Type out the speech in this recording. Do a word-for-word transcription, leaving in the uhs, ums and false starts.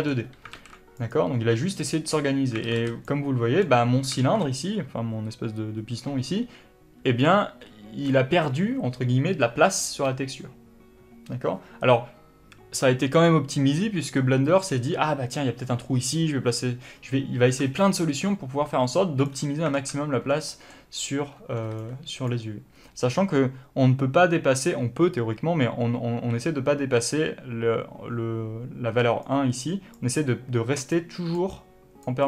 deux D. D'accord, donc il a juste essayé de s'organiser. Et comme vous le voyez, bah, mon cylindre ici, enfin mon espèce de, de piston ici, eh bien, il a perdu, entre guillemets, de la place sur la texture. D'accord? Alors, ça a été quand même optimisé, puisque Blender s'est dit, ah bah tiens, il y a peut-être un trou ici, je vais placer, je vais, il va essayer plein de solutions pour pouvoir faire en sorte d'optimiser un maximum la place sur, euh, sur les U V. Sachant qu'on ne peut pas dépasser, on peut théoriquement, mais on, on, on essaie de ne pas dépasser le, le, la valeur un ici, on essaie de, de rester toujours en permanence